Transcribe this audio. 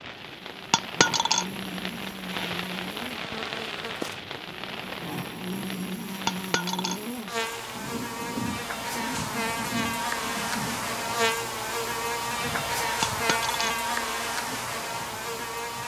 (no speech)